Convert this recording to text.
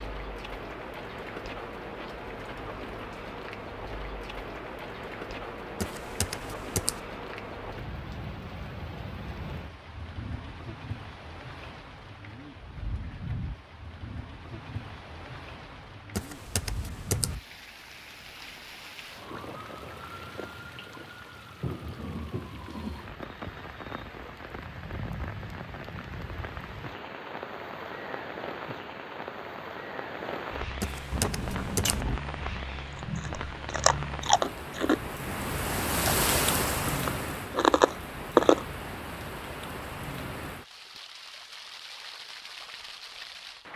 (no speech)